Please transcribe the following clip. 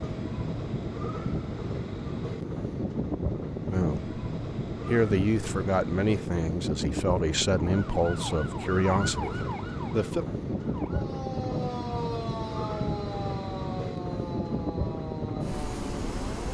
Well, here the youth forgot many things as he felt a sudden impulse of curiosity.